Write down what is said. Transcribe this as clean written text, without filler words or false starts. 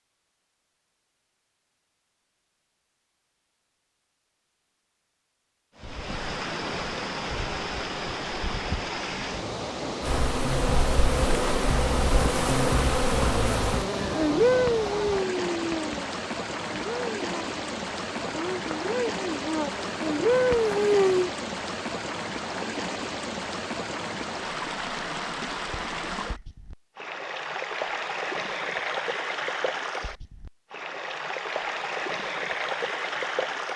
(no speech)